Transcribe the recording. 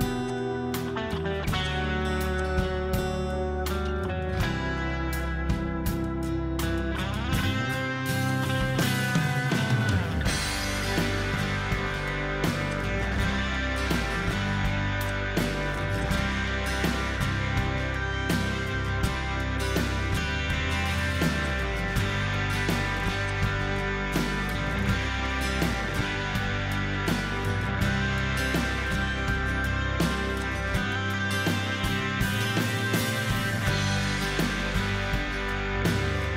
(no speech)